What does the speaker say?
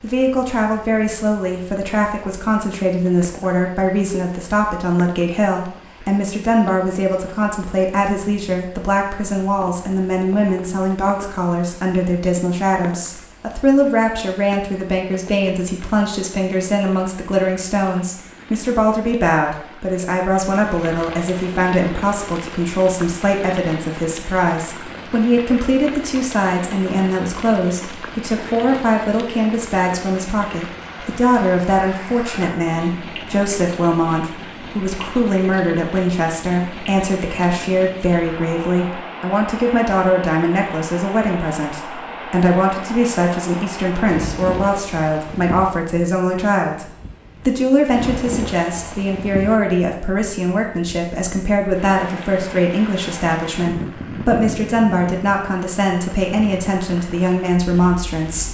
The vehicle traveled very slowly, for the traffic was concentrated in this quarter by reason of the stoppage on Ludgate Hill, and Mr. Dunbar was able to contemplate at his leisure the black prison walls and the men and women selling dogs' collars under their dismal shadows. A thrill of rapture ran through the banker's veins as he plunged his fingers in amongst the glittering stones. Mr. Balderby bowed, but his eyebrows went up a little as if he found it impossible to control some slight evidence of his surprise. When he had completed the 2 sides and the end that was closed, he took 4 or 5 little canvas bags from his pocket. The daughter of that unfortunate man, Joseph Wilmot, who was cruelly murdered at Winchester, answered the cashier very gravely. I want to give my daughter a diamond necklace as a wedding present, and I want it to be such as an Eastern prince or a Rothschild might offer to his only child. The jeweller ventured to suggest the inferiority of Parisian workmanship as compared with that of a first-rate English establishment, but Mr. Dunbar did not condescend to pay any attention to the young man's remonstrance.